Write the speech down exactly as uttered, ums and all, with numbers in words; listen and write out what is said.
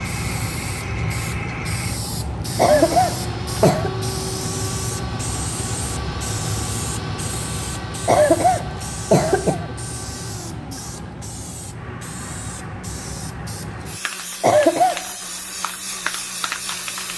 (no speech)